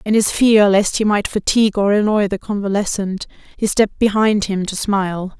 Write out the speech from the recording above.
In his fear lest he might fatigue or annoy the convalescent, he stepped behind him to smile.